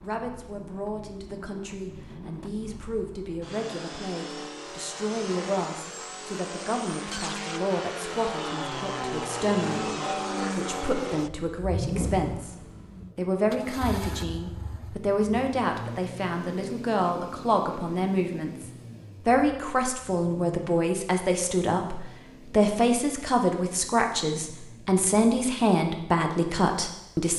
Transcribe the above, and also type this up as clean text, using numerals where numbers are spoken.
Rabbits were brought into the country, and these proved to be a regular plague, destroying the grass, so that the government passed a law that squatters must help to exterminate them, which put them to a great expense. They were very kind to Jean, but there was no doubt that they found the little girl a clog upon their movements. Very crestfallen were the boys as they stood up, their faces covered with scratches, and Sandy's hand badly cut.